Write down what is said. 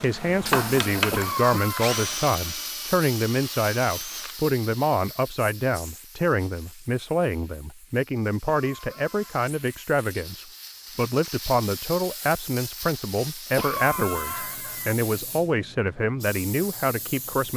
His hands were busy with his garments all this time, turning them inside out, putting them on upside down, tearing them, mislaying them, making them parties to every kind of extravagance, but lived upon the total abstinence principle ever afterwards, and it was always said of him that he knew how to keep Christmas